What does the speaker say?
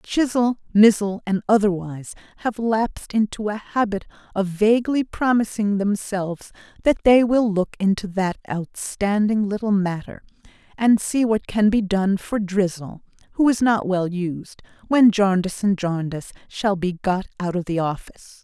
Chisel, Mizzle, and otherwise have lapsed into a habit of vaguely promising themselves that they will look into that outstanding little matter and see what can be done for Drizzle, who is not well used, when Jarndyce and Jarndyce shall be got out of the office.